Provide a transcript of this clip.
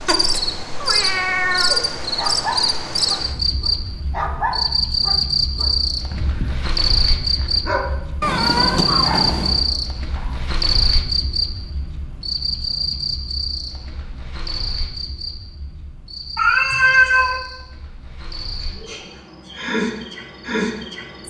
(no speech)